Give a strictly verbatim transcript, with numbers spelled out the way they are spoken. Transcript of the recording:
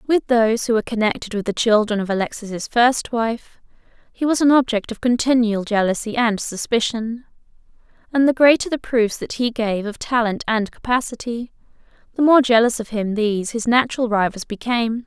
With those who were connected with the children of Alexis's first wife, he was an object of continual jealousy and suspicion, and the greater the proofs that he gave of talent and capacity, the more jealous of him these his natural rivals became.